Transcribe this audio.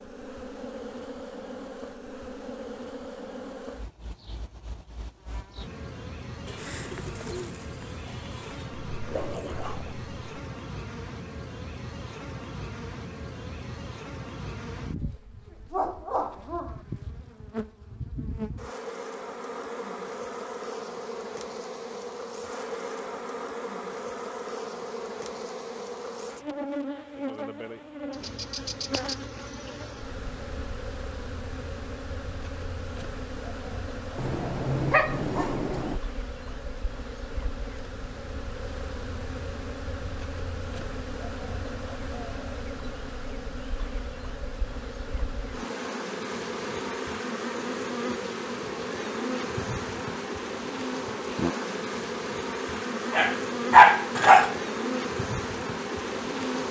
in the belly.